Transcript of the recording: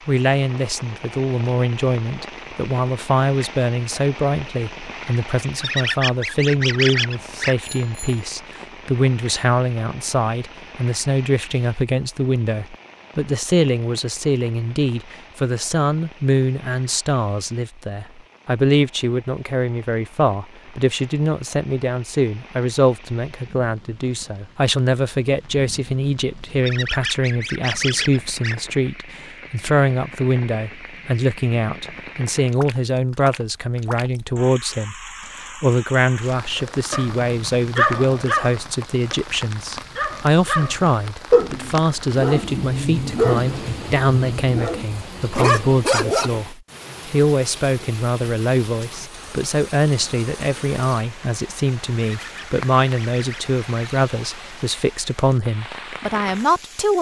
We lay and listened with all the more enjoyment that while the fire was burning so brightly, and the presence of my father filling the room with safety and peace, the wind was howling outside and the snow drifting up against the window. But the ceiling was a ceiling indeed, for the sun, moon and stars lived there. I believed she would not carry me very far, but if she did not set me down soon, I resolved to make her glad to do so. I shall never forget Joseph in Egypt hearing the pattering of the ass's hoofs in the street, and throwing up the window, and looking out, and seeing all his own brothers coming riding towards him, or the grand rush of the sea waves over the bewildered hosts of the Egyptians. I often tried, but fast as I lifted my feet to climb, down they came again upon the boards of the floor. He always spoke in rather a low voice, but so earnestly that every eye, as it seemed to me, but mine and those of two of my brothers, was fixed upon him. But I am not too